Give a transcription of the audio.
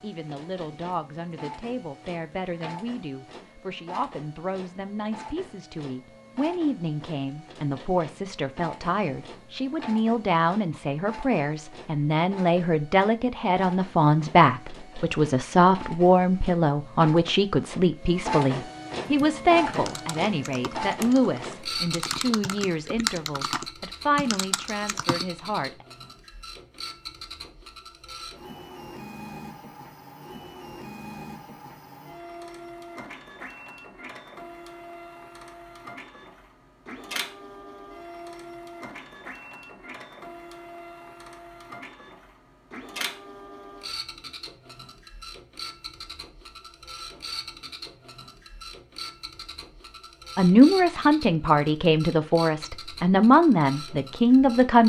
Even the little dogs under the table fare better than we do, for she often throws them nice pieces to eat. When evening came, and the poor sister felt tired, she would kneel down and say her prayers, and then lay her delicate head on the fawn's back, which was a soft, warm pillow on which she could sleep peacefully. He was thankful, at any rate, that Louis, in this 2 years' interval, had finally transferred his heart. A numerous hunting party came to the forest, and among them the king of the country